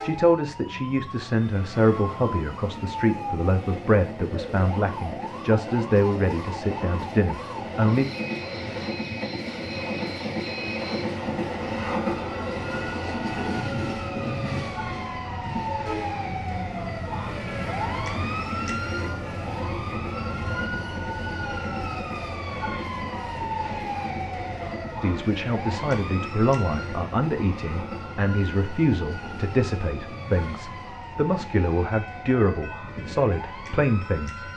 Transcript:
She told us that she used to send her cerebral hubby across the street for the loaf of bread that was found lacking just as they were ready to sit down to dinner. Only which help decidedly to prolong life are under-eating and his refusal to dissipate things. The muscular will have durable, solid, plain things.